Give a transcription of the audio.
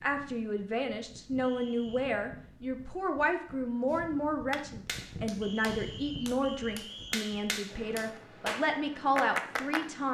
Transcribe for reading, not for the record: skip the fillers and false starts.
After you had vanished, no one knew where, your poor wife grew more and more wretched, and would neither eat nor drink, he answered Peter, but let me call out 3 times.